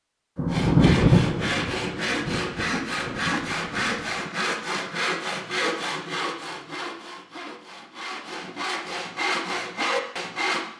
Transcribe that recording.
(no speech)